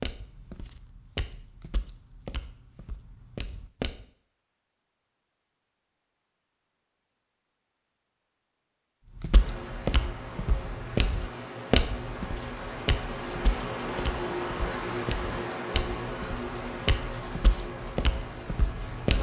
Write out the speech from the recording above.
(no speech)